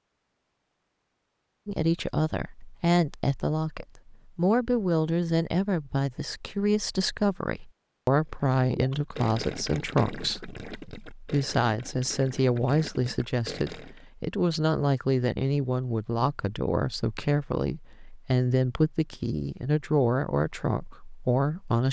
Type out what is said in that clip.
at each other and at the locket, more bewildered than ever by this curious discovery. Or pry into closets and trunks. Besides, as Cynthia wisely suggested, it was not likely that anyone would lock a door so carefully and then put the key in a drawer or a trunk or on a